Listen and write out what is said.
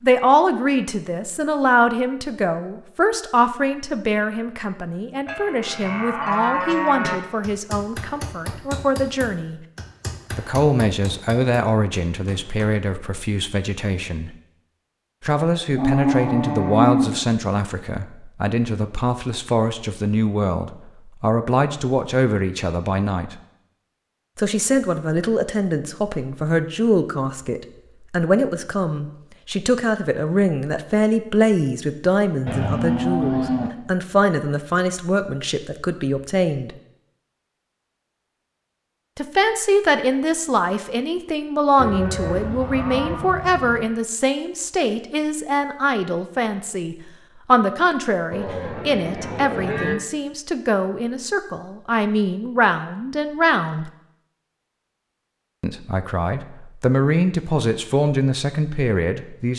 They all agreed to this and allowed him to go, first offering to bear him company and furnish him with all he wanted for his own comfort or for the journey. The coal measures owe their origin to this period of profuse vegetation. Travelers who penetrate into the wilds of Central Africa and into the pathless forests of the New World are obliged to watch over each other by night. So she sent one of her little attendants hopping for her jewel casket, and when it was come, she took out of it a ring that fairly blazed with diamonds and other jewels, and finer than the finest workmanship that could be obtained. To fancy that in this life anything belonging to it will remain forever in the same state is an idle fancy. On the contrary, in it everything seems to go in a circle, I mean round and round. I cried. The marine deposits formed in the second period, these